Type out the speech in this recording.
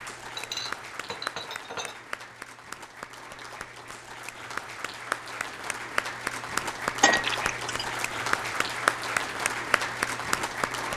(no speech)